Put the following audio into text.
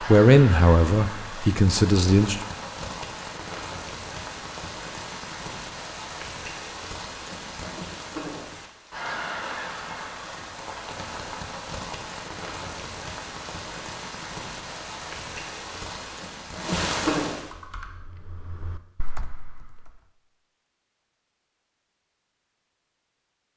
wherein, however, he considers the instrument.